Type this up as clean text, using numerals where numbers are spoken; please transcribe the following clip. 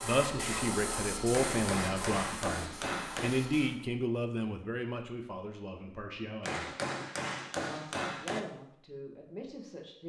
Thus Mr. Kubrick had a whole family now to occupy, and indeed came to love them with very much of a father's love and partiality. I was well enough to admit of such things.